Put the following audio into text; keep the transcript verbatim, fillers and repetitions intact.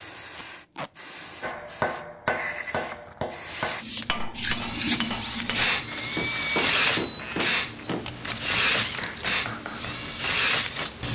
(no speech)